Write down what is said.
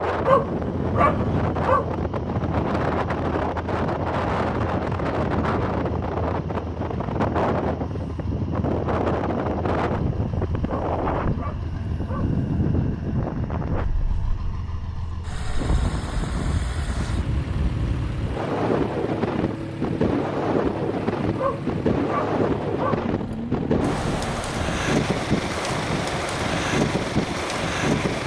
(no speech)